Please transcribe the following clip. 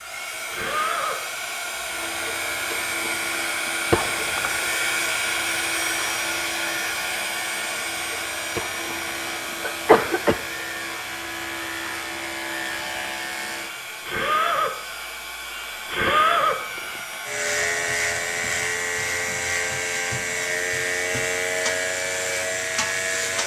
(no speech)